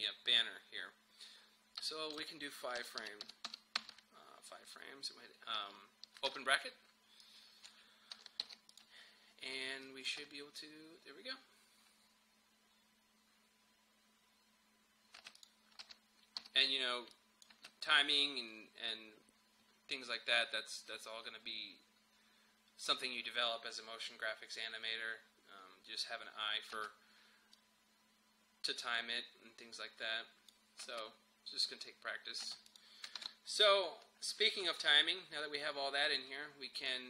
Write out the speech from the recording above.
banner here. So we can do 5 frames. Open bracket, and we should be able to. There we go. And you know, timing and things like that. That's all going to be something you develop as a motion graphics animator. Just have an eye to time it and things like that. So it's just going to take practice. So speaking of timing, now that we have all that in here, we can